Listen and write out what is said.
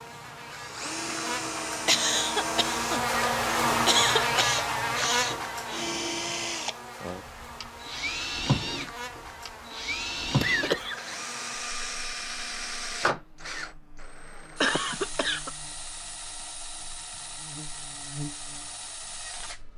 (no speech)